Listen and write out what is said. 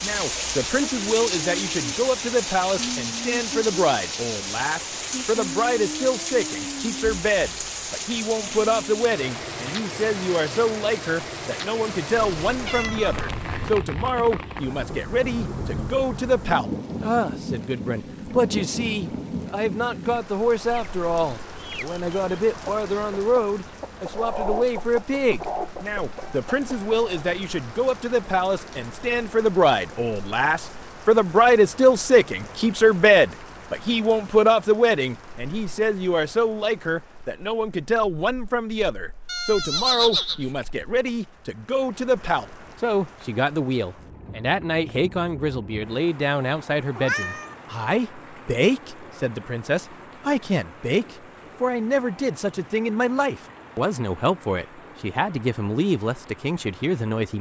Now, the prince's will is that you should go up to the palace and stand for the bride, old lass, for the bride is still sick and keeps her bed. But he won't put off the wedding, and he says you are so like her that no one can tell one from the other. So tomorrow you must get ready to go to the palace. Ah, said Gudbrand, but you see, I have not got the horse after all. When I got a bit farther on the road, I swapped it away for a pig. Now, the prince's will is that you should go up to the palace and stand for the bride, old lass, for the bride is still sick and keeps her bed. But he won't put off the wedding, and he says you are so like her that no one could tell one from the other. So tomorrow you must get ready to go to the palace. So she got the wheel, and at night Hakon Grizzlebeard lay down outside her bedroom. I bake? Said the princess. I can't bake, for I never did such a thing in my life. There was no help for it. She had to give him leave lest the king should hear the noise he